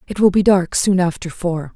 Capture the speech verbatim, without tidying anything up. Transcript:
It will be dark soon after four.